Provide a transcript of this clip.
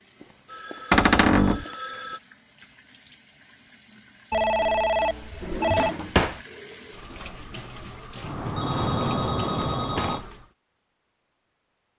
(no speech)